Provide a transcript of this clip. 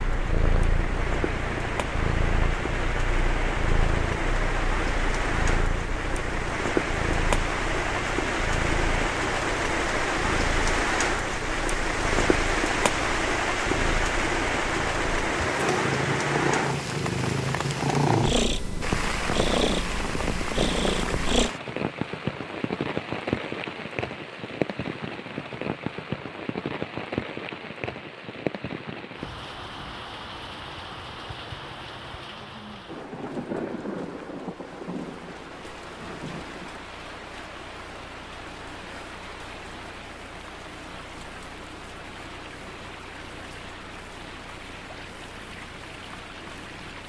(no speech)